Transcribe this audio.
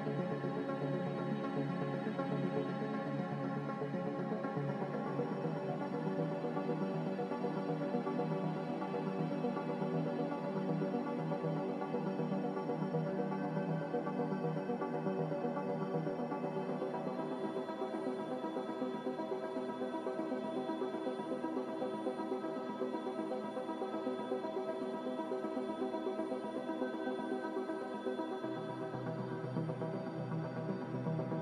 (no speech)